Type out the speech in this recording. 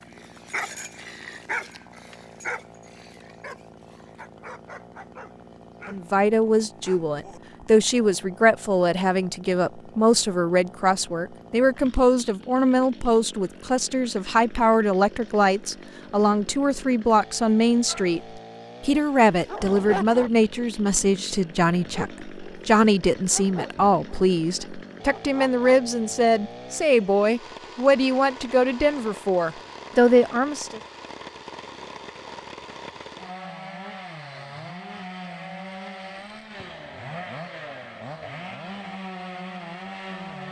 And Vida was jubilant, though she was regretful at having to give up most of her Red Cross work. They were composed of ornamental posts with clusters of high-powered electric lights along 2 or 3 blocks on Main Street. Peter Rabbit delivered Mother Nature's message to Johnny Chuck. Johnny didn't seem at all pleased. Tucked him in the ribs and said, "Say, boy, what do you want to go to Denver for?" Though the armistice...